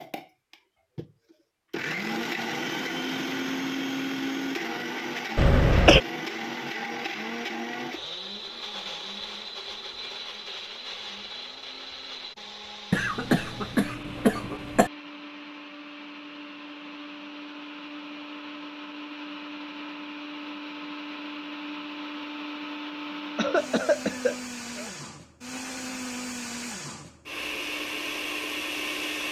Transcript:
(no speech)